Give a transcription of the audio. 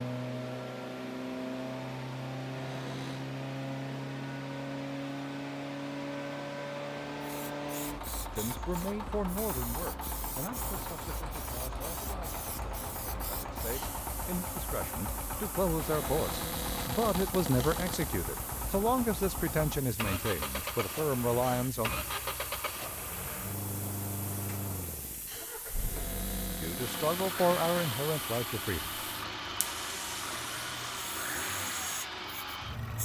Systems were made for northern work, and that's the subsequent cause authorized in discretion to close our ports. But it was never executed. So long as this pretension is maintained, with a firm reliance on you to struggle for our inherent right to freedom.